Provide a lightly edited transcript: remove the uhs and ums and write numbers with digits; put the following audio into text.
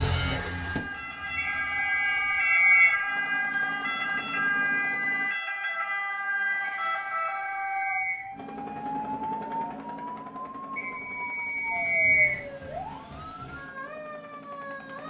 (no speech)